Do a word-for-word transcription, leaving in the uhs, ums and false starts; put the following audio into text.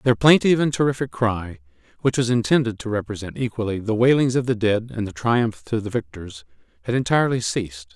Their plaintive and terrific cry, which was intended to represent equally the wailings of the dead and the triumph to the victors, had entirely ceased.